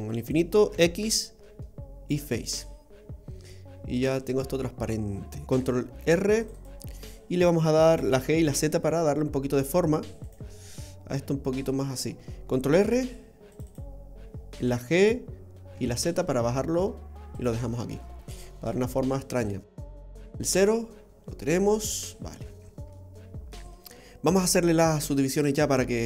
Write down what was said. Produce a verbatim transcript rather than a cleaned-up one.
con el infinito, X y Face. Y ya tengo esto transparente. Control R. Y le vamos a dar la G y la Z para darle un poquito de forma a esto, un poquito más así. Control R, la G y la Z para bajarlo y lo dejamos aquí. Para dar una forma extraña. El cero lo tenemos. Vale. Vamos a hacerle las subdivisiones ya para que